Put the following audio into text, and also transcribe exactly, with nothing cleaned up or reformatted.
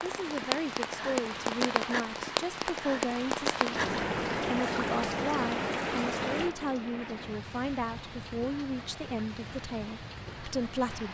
This is a very good story to read at night just before going to sleep. And if you ask why, I must really tell you that you will find out before you reach the end of the tale. Flattened